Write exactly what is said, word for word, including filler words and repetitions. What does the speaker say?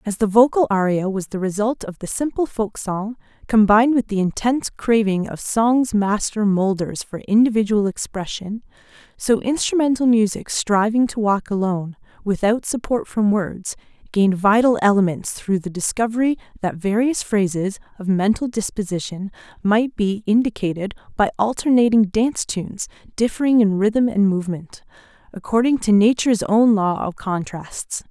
as the vocal aria was the result of the simple folk song combined with the intense craving of song's master molders for individual expression, so instrumental music striving to walk alone, without support from words, gained vital elements through the discovery that various phrases of mental disposition might be indicated by alternating dance tunes differing in rhythm and movement, according to nature's own law of contrasts.